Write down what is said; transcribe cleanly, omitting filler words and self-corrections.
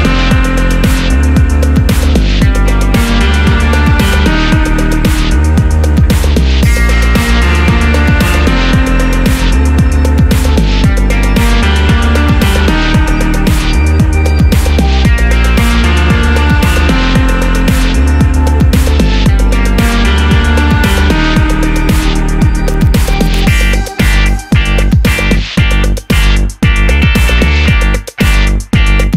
(no speech)